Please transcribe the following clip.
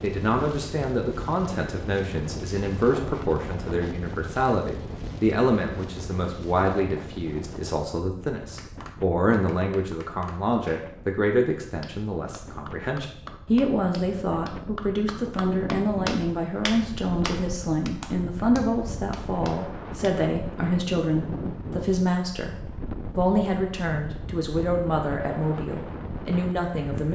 They did not understand that the content of notions is in inverse proportion to their universality. The element which is the most widely diffused is also the thinnest. Or, in the language of the common logic, the greater the extension, the less the comprehension. He it was, they thought, who produced the thunder and the lightning by hurling stones with his sling, and the thunderbolts that fall, said they, are his children, of his master. Volney had returned to his widowed mother at Mobile, and knew nothing of the